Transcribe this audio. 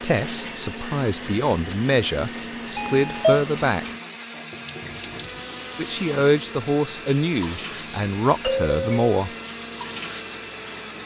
Tess, surprised beyond measure, slid further back, but she urged the horse anew and rocked her the more.